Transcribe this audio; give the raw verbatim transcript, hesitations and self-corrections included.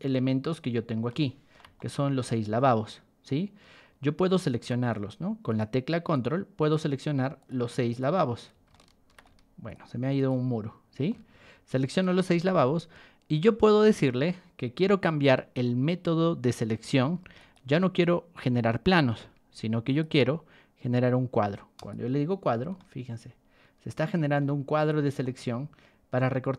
elementos que yo tengo aquí, que son los seis lavabos, ¿sí? Yo puedo seleccionarlos, ¿no? Con la tecla control puedo seleccionar los seis lavabos. Bueno, se me ha ido un muro, ¿sí? Selecciono los seis lavabos y yo puedo decirle que quiero cambiar el método de selección. Ya no quiero generar planos, sino que yo quiero generar un cuadro. Cuando yo le digo cuadro, fíjense, se está generando un cuadro de selección para recortar